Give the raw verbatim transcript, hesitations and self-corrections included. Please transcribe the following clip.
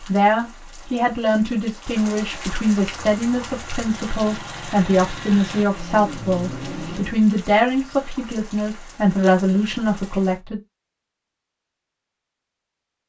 There he had learned to distinguish between the steadiness of principle and the obstinacy of self will, between the darings of heedlessness and the resolution of a collected